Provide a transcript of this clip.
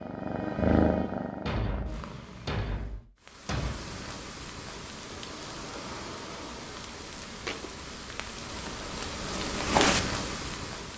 (no speech)